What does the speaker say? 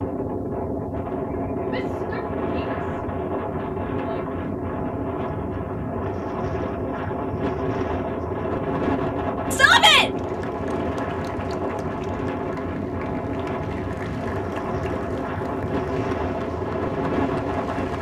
Stop it!